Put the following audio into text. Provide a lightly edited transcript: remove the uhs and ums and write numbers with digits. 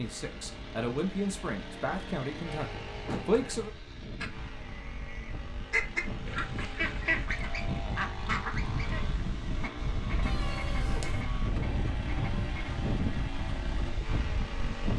6 at Olympian Springs, Bath County, Kentucky. Flakes of...